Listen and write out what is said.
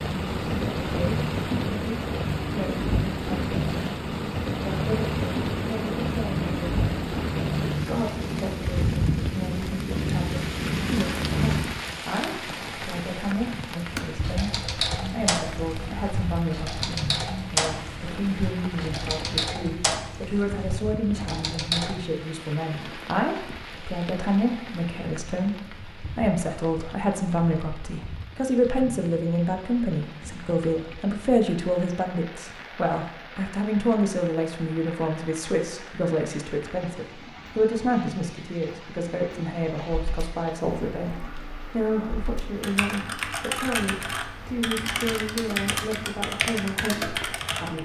If we were to have a sword in his hand and appreciate useful men. I, Pierre d'Artagnan, in a careless tone. I am settled. I had some family property. Because he repents of living in bad company, said Beauville, and prefers you to all his bandits. Well, after having torn the silver lace from the uniforms of his Swiss, because lace is too expensive, he would dismount his musketeers, because oats and hay of a horse cost 5 sols a day. No, unfortunately not. But Charlie, do you still realize less about home and country?